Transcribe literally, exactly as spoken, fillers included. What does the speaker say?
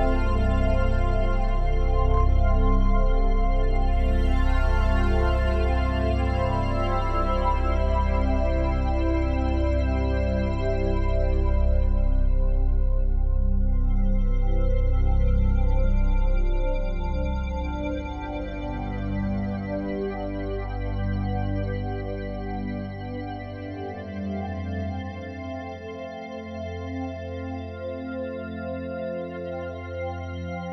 (no speech)